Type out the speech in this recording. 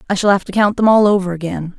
I shall have to count them all over again.